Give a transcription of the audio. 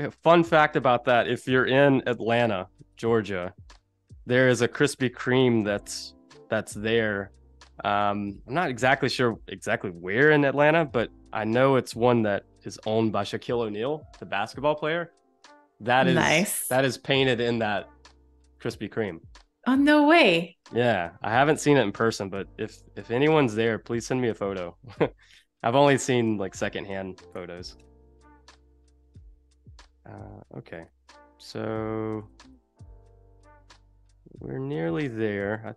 Fun fact about that, if you're in Atlanta, Georgia, there is a Krispy Kreme that's there. I'm not exactly sure where in Atlanta, but I know it's one that is owned by Shaquille O'Neal, the basketball player. That is nice. That is painted in that Krispy Kreme. Oh, no way. Yeah, I haven't seen it in person, but if anyone's there, please send me a photo. I've only seen like secondhand photos. Okay, so we're nearly there.